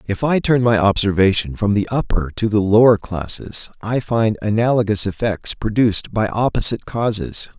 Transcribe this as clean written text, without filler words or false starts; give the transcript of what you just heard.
If I turn my observation from the upper to the lower classes, I find analogous effects produced by opposite causes.